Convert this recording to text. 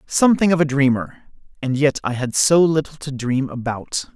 Something of a dreamer, and yet I had so little to dream about.